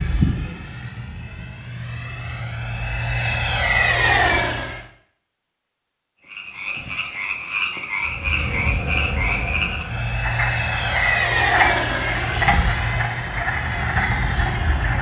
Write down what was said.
(no speech)